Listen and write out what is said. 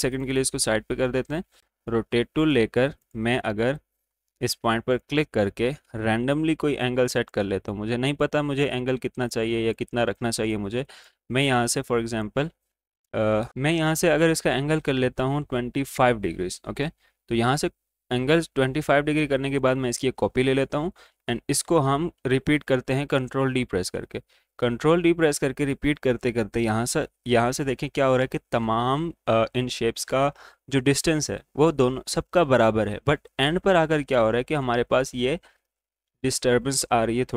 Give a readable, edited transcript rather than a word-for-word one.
Second के लिए इसको साइड पे कर देते हैं। रोटेट टूल लेकर मैं अगर इस पॉइंट पर क्लिक करके रैंडमली कोई एंगल सेट कर लेता हूँ, मुझे नहीं पता मुझे एंगल कितना चाहिए या कितना रखना चाहिए मुझे, मैं यहाँ से फॉर एग्जांपल मैं यहाँ से अगर इसका एंगल कर लेता हूँ 25 डिग्रीज। ओके, तो यहाँ से एंगल 25 डिग्री करने के बाद मैं इसकी एक कॉपी ले लेता हूँ एंड इसको हम रिपीट करते हैं कंट्रोल डी प्रेस करके। कंट्रोल डी प्रेस करके रिपीट करते करते यहाँ से देखें क्या हो रहा है कि तमाम इन शेप्स का जो डिस्टेंस है वो दोनों सबका बराबर है, बट एंड पर आकर क्या हो रहा है कि हमारे पास ये डिस्टर्बेंस आ रही है